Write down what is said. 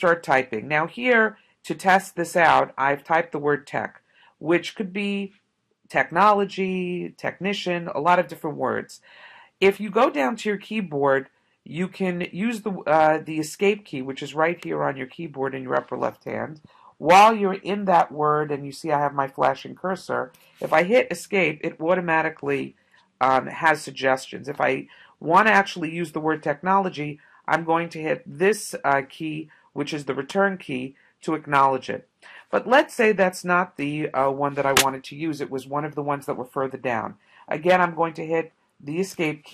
start typing. Now here, to test this out, I've typed the word tech, which could be technology, technician, a lot of different words. If you go down to your keyboard, you can use the escape key, which is right here on your keyboard in your upper left hand. While you're in that word, and you see I have my flashing cursor, if I hit escape, it automatically has suggestions. If I want to actually use the word technology, I'm going to hit this key, which is the return key, to acknowledge it. But let's say that's not the one that I wanted to use. It was one of the ones that were further down. Again, I'm going to hit the escape key.